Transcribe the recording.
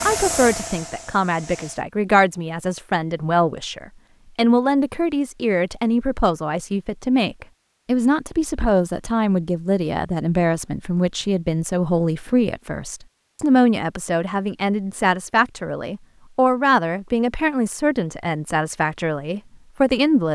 I prefer to think that Comrade Bickersdyke regards me as his friend and well-wisher, and will lend a courteous ear to any proposal I see fit to make. It was not to be supposed that time would give Lydia that embarrassment from which she had been so wholly free at first. This pneumonia episode having ended satisfactorily, or rather, being apparently certain to end satisfactorily, for the invalid